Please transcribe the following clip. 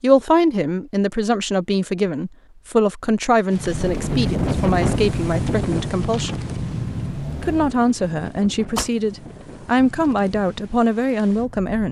You will find him, in the presumption of being forgiven, full of contrivances and expedients for my escaping my threatened compulsion. Could not answer her, and she proceeded, I am come, I doubt, upon a very unwelcome errand.